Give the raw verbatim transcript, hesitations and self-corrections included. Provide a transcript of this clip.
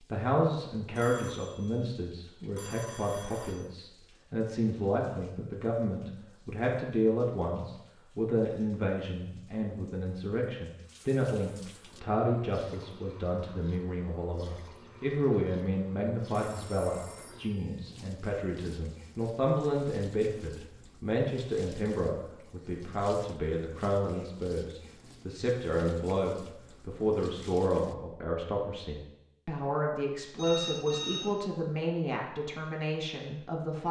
The houses and carriages of the ministers were attacked by the populace, and it seems likely that the government would have to deal at once with an invasion and with an insurrection. Then at length, tardy justice was done to the memory of Oliver. Everywhere men magnified his valour, genius and patriotism. Northumberland and Bedford, Manchester and Pembroke would be proud to bear the crown and spurs, the sceptre and the globe, before the restorer of aristocracy. The power of the explosive was equal to the maniac determination of the